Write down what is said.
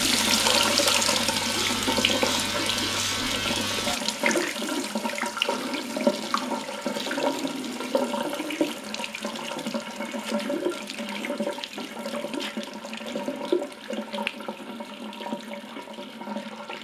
(no speech)